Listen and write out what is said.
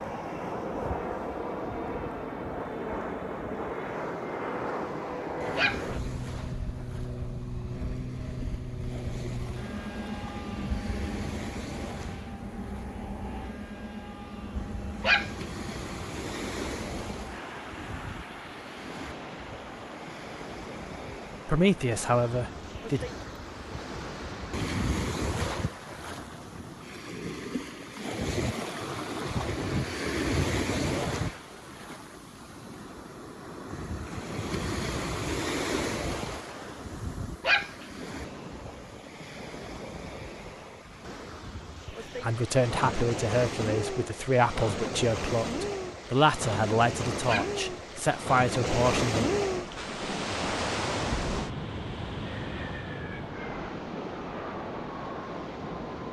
Prometheus, however, did... and returned happily to Hercules with the 3 apples which he had plucked. The latter had lighted a torch, set fire to a portion of them.